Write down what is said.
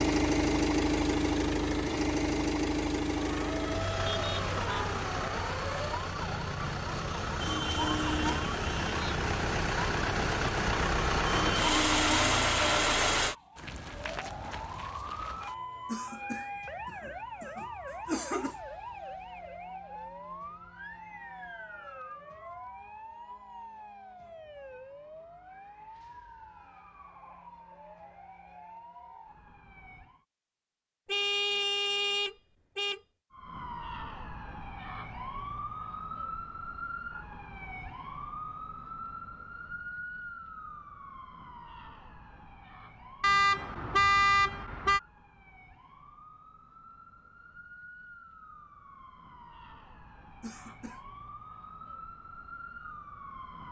(no speech)